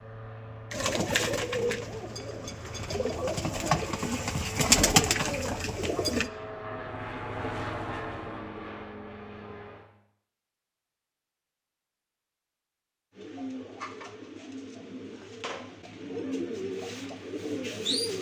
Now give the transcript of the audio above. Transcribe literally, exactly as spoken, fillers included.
(no speech)